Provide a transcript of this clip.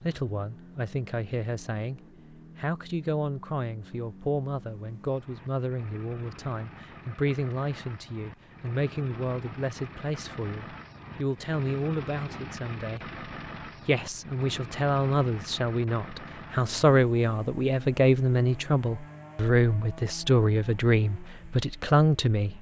"Little one," I think I hear her saying, "how could you go on crying for your poor mother when God was mothering you all the time, and breathing life into you, and making the world a blessed place for you? You will tell me all about it some day." Yes, and we shall tell our mothers, shall we not, how sorry we are that we ever gave them any trouble. Room with this story of a dream, but it clung to me.